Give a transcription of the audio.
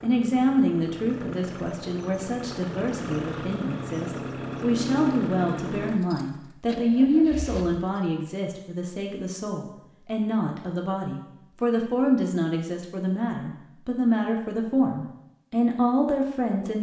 In examining the truth of this question where such diversity of opinion exists, we shall do well to bear in mind that the union of soul and body exists for the sake of the soul, and not of the body. For the form does not exist for the matter, but the matter for the form. And all their friends and